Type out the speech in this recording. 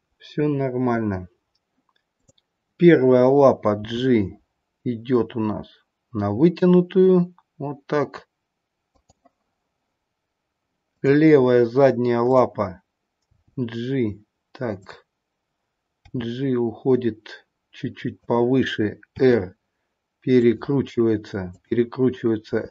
Все нормально. Первая лапа G идет у нас на вытянутую. Вот так. Левая задняя лапа G. Так. G уходит чуть-чуть повыше. R перекручивается